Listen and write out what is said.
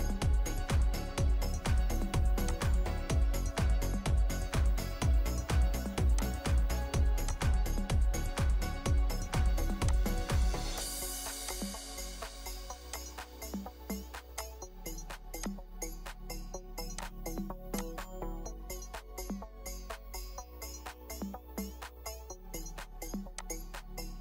(no speech)